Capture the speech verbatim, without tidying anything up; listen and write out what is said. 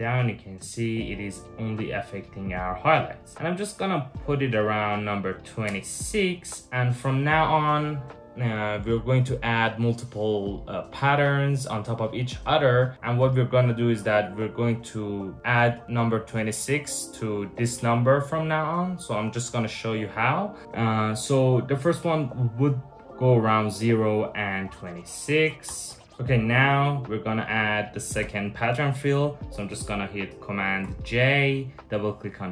down, you can see it is only affecting our highlights. And I'm just gonna put it around number twenty-six, and from now on uh, we're going to add multiple uh, patterns on top of each other. And what we're going to do is that we're going to add number twenty-six to this number from now on. So I'm just going to show you how. Uh, so the first one would go around zero and twenty-six. Okay, now we're gonna add the second pattern fill. So I'm just gonna hit Command J, double click on